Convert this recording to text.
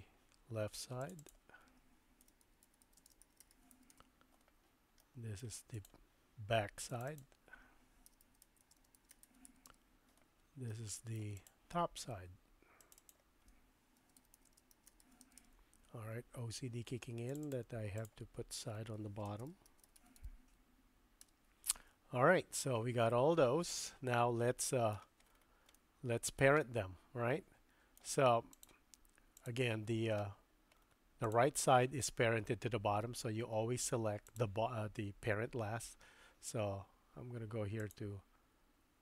left side. This is the back side. This is the top side. Alright, OCD kicking in that I have to put side on the bottom. Alright, so we got all those. Now let's parent them, right? So again, the right side is parented to the bottom, so you always select the parent last. So I'm gonna go here to